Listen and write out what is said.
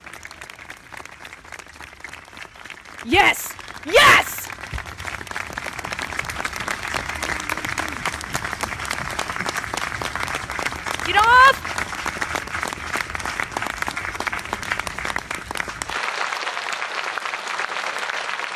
Yes! Yes! Get off!